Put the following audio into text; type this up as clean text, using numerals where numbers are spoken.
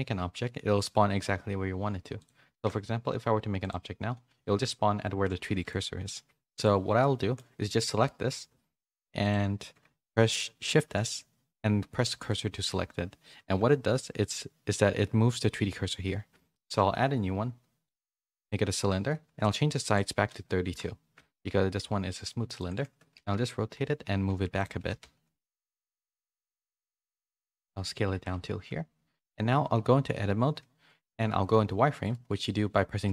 make an object, it'll spawn exactly where you want it to. So for example, if I were to make an object now, it'll just spawn at where the 3D cursor is. So what I'll do is just select this and press Shift S and press the cursor to select it. And what it does is that it moves the 3D cursor here. So I'll add a new one, make it a cylinder, and I'll change the sides back to 32 because this one is a smooth cylinder. I'll just rotate it and move it back a bit. I'll scale it down till here. And now I'll go into edit mode and I'll go into wireframe, which you do by pressing